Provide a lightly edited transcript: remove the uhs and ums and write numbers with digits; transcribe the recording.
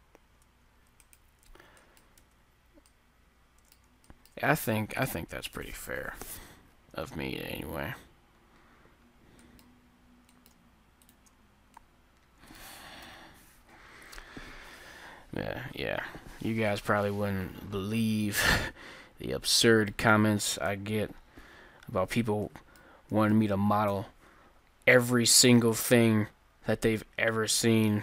Yeah, I think that's pretty fair of me anyway. Yeah. You guys probably wouldn't believe the absurd comments I get about people wanting me to model every single thing that they've ever seen